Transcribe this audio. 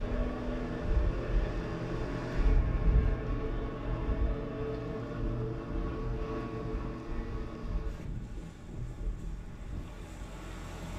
(no speech)